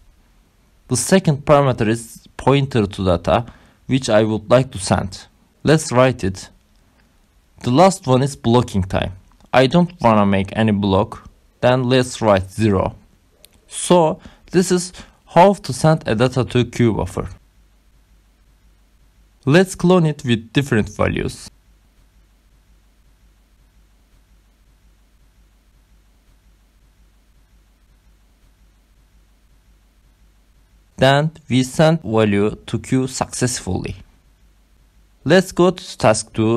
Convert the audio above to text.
The second parameter is pointer to data, which I would like to send. Let's write it. The last one is blocking time. I don't wanna make any block, then let's write 0. So this is how to send a data to QBuffer. Let's clone it with different values. Then we send value to queue successfully. Let's go to task 2